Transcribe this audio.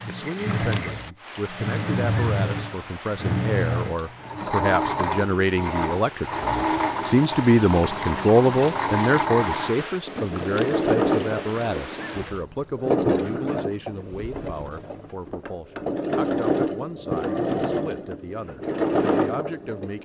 The swinging pendulum, with connected apparatus for compressing air or perhaps for generating the electric current, seems to be the most controllable and therefore the safest of the various types of apparatus which are applicable to the utilization of wave power for propulsion. Cocked up at one side and split at the other, it is the object of making